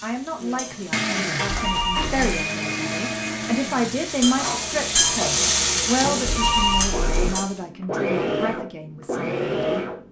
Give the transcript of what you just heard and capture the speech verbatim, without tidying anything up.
I am not likely I can ask anything very unusual, and if I did, they might stretch the test. Well, but you can know now that I can draw a breath again with somebody.